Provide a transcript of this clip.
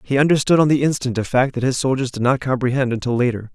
He understood on the instant a fact that his soldiers did not comprehend until later.